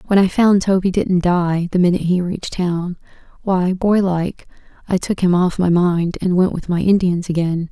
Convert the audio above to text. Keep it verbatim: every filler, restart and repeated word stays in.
When I found Toby didn't die the minute he reached town, why, boy-like, I took him off my mind and went with my Indians again,